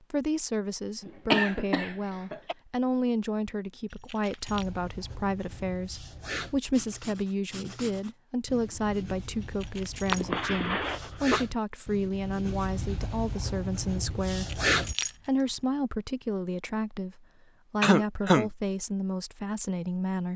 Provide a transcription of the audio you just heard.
For these services Berwin paid her well, and only enjoined her to keep a quiet tongue about his private affairs, which Mrs. Kebby usually did until excited by 2 copious drams of gin, when she talked freely and unwisely to all the servants in the square, and her smile particularly attractive, lighting up her whole face in the most fascinating manner.